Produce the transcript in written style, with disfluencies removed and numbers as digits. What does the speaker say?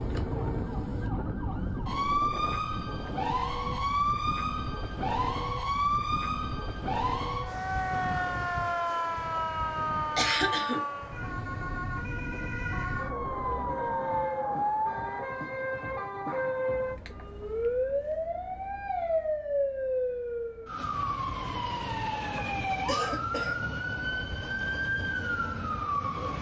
(no speech)